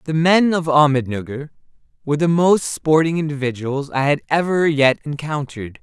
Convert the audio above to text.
The men of Ahmednagar were the most sporting individuals I had ever yet encountered.